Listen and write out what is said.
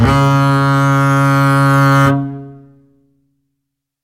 (no speech)